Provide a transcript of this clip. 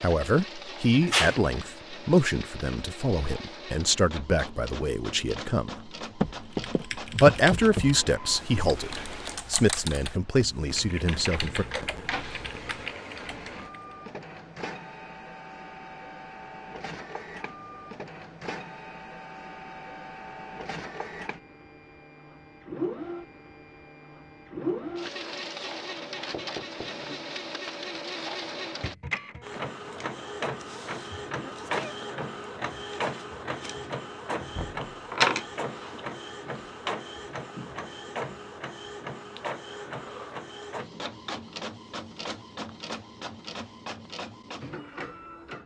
However, he, at length, motioned for them to follow him and started back by the way which he had come. But after a few steps, he halted. Smith's man complacently seated himself in front.